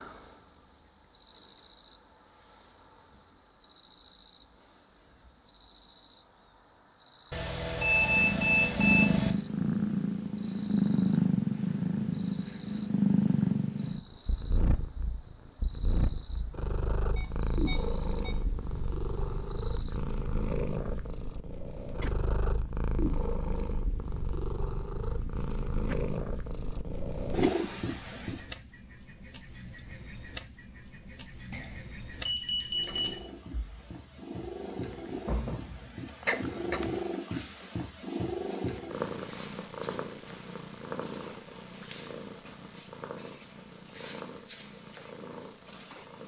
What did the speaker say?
(no speech)